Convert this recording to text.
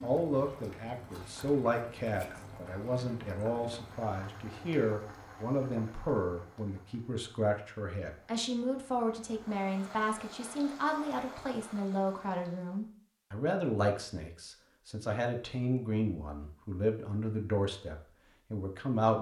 All looked and acted so like cats that I wasn't at all surprised to hear one of them purr when the keeper scratched her head. As she moved forward to take Marion's basket, she seemed oddly out of place in the low, crowded room. I rather liked snakes, since I had a tame green one who lived under the doorstep and would come out